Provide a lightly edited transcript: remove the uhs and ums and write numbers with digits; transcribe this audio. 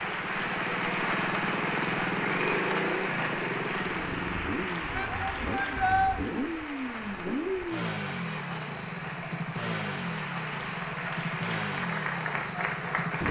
(no speech)